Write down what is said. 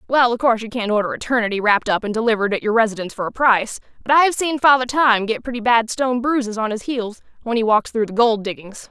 Well, of course you can't order eternity wrapped up and delivered at your residence for a price, but I have seen Father Time get pretty bad stone bruises on his heels when he walks through the gold diggings.